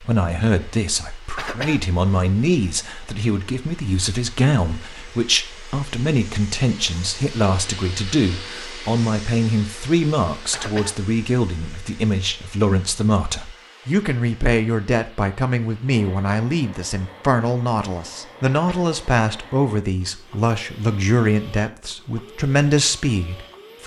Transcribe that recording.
When I heard this, I prayed him on my knees that he would give me the use of his gown, which, after many contentions, he at last agreed to do, on my paying him 3 marks towards the regilding of the image of Lawrence the Martyr. You can repay your debt by coming with me when I leave this infernal Nautilus. The Nautilus passed over these lush, luxuriant depths with tremendous speed.